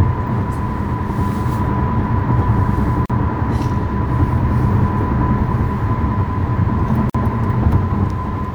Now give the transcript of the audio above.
(no speech)